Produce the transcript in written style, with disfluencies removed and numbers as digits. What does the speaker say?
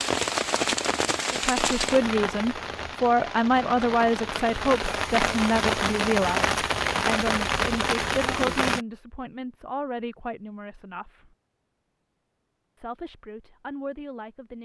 Perhaps with good reason, for I might otherwise excite hopes destined never to be realized, and increase difficulties and disappointments already quite numerous enough. Selfish brute, unworthy alike of the